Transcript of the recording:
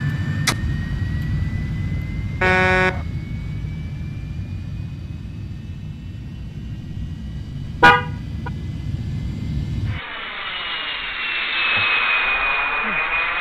(no speech)